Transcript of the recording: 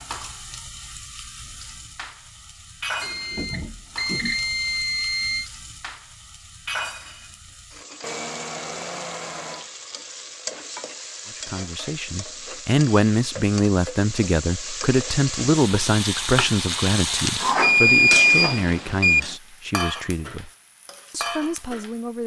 Conversation, and when Miss Bingley left them together, could attempt little besides expressions of gratitude for the extraordinary kindness she was treated with. From his puzzling over